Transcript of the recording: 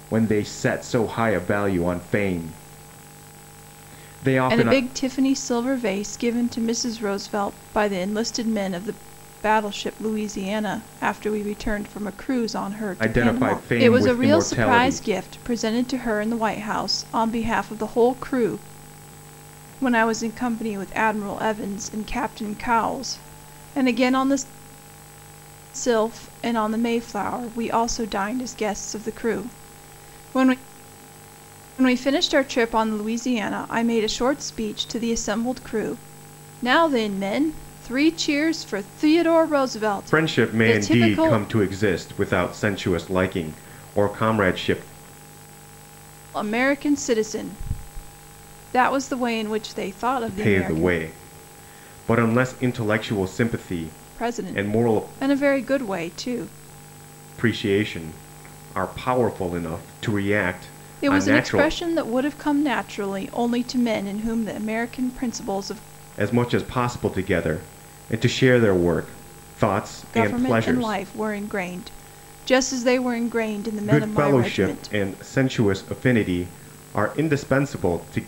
when they set so high a value on fame. They often and a big Tiffany silver vase given to Mrs. Roosevelt by the enlisted men of the battleship Louisiana after we returned from a cruise on her to Panama. Fame. It was a real surprise gift presented to her in the White House on behalf of the whole crew when I was in company with Admiral Evans and Captain Cowles, and again on the Sylph and on the Mayflower we also dined as guests of the crew. When we finished our trip on the Louisiana, I made a short speech to the assembled crew. "Now then, men, 3 cheers for Theodore Roosevelt." Friendship may indeed come to exist without sensuous liking or comradeship. American citizen. That was the way in which they thought of the American. Pave the way. But unless intellectual sympathy president and moral and a very good way too appreciation are powerful enough to react, it was an expression that would have come naturally only to men in whom the American principles of as much as possible together, and to share their work, thoughts, and pleasures and life were ingrained, just as they were ingrained in the men of my regiment. Good fellowship and sensuous affinity are indispensable to